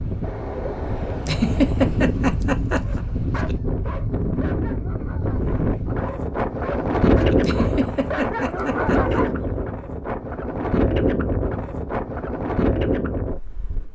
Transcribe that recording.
(no speech)